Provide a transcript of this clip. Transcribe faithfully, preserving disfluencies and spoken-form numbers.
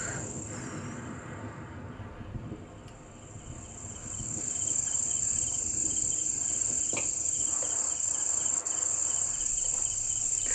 (no speech)